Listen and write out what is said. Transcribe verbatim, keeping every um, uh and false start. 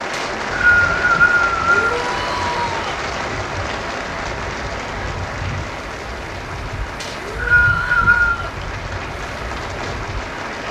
(no speech)